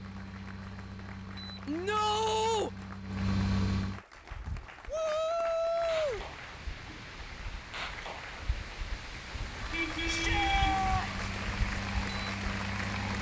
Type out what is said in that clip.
No! Woo! Shit!